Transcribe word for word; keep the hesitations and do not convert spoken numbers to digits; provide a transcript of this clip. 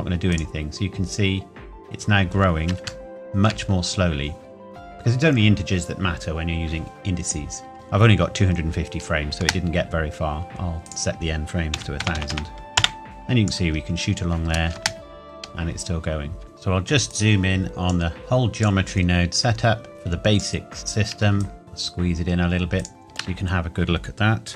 not going to do anything. So you can see it's now growing much more slowly because it's only integers that matter when you're using indices. I've only got two hundred fifty frames, so it didn't get very far. I'll set the end frames to a thousand. And you can see we can shoot along there and it's still going. So I'll just zoom in on the whole geometry node setup for the basic system. I'll squeeze it in a little bit so you can have a good look at that.